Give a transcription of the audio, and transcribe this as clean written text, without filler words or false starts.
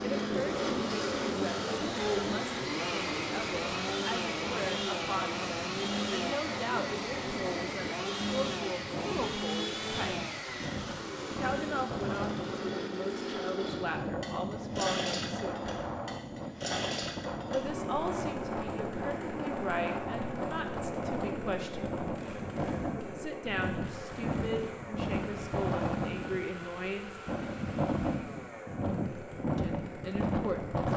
Kalganov went off into the most childish laughter, almost falling on his sword. For this all seemed to be perfectly right and not to be questioned. "Sit down, you stupid!" Mashenka scolded with angry annoyance. "Important,"